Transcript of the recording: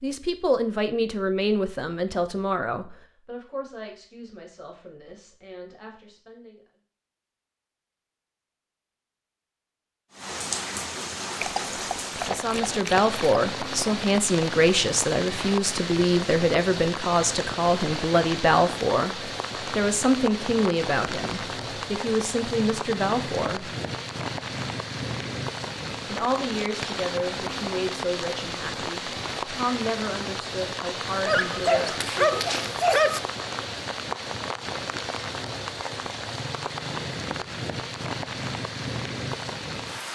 These people invite me to remain with them until tomorrow, but of course I excuse myself from this, and after spending... I saw Mr. Balfour, so handsome and gracious that I refused to believe there had ever been cause to call him Bloody Balfour. There was something kingly about him, yet he was simply Mr. Balfour. In all the years together which he made so rich and happy, Tom never understood how hard and bitter.